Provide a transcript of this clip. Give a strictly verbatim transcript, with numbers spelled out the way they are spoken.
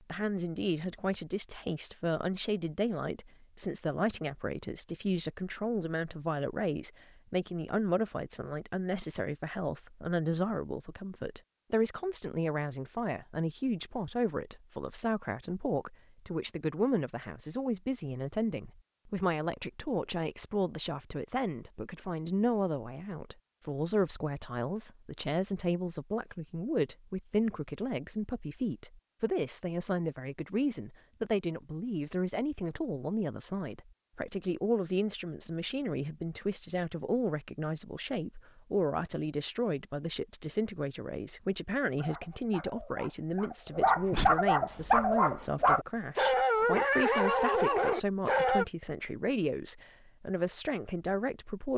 The hands indeed had quite a distaste for unshaded daylight, since their lighting apparatus diffused a controlled amount of violet rays, making the unmodified sunlight unnecessary for health and undesirable for comfort. There is constantly a rousing fire, and a huge pot over it, full of sauerkraut and pork, to which the good woman of the house is always busy in attending. With my electric torch I explored the shaft to its end, but could find no other way out. Floors are of square tiles, the chairs and tables of black-looking wood, with thin crooked legs and puppy feet. For this they assign the very good reason that they do not believe there is anything at all on the other side. Practically all of the instruments and machinery have been twisted out of all recognizable shape, or are utterly destroyed by the ship's disintegrator rays, which apparently had continued to operate in the midst of its warped remains for some moments after the crash, quite free from the static that so marked the twentieth century radios, and of a strength in direct proportion